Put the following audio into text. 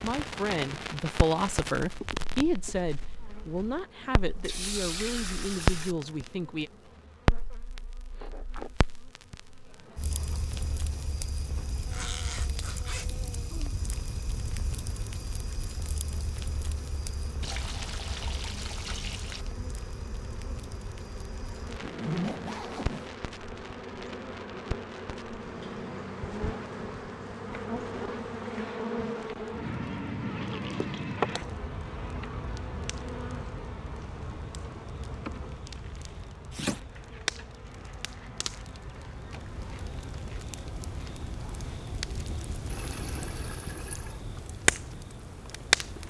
My friend, the philosopher, he had said, we'll not have it that we are really the individuals we think we are.